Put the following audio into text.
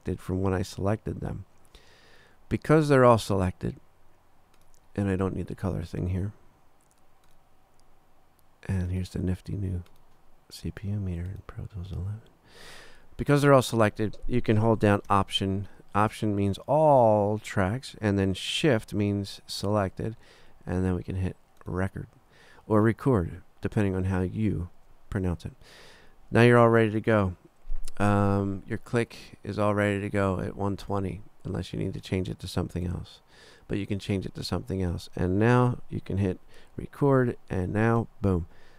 from when I selected them. Because they're all selected, and I don't need the color thing here. And here's the nifty new CPU meter in Pro Tools 11. Because they're all selected, you can hold down Option. Option means all tracks, and then Shift means selected, and then we can hit Record or Record, depending on how you pronounce it. Now you're all ready to go. Your click is all ready to go at 120, unless you need to change it to something else. But you can change it to something else. And now you can hit Record, and now, boom,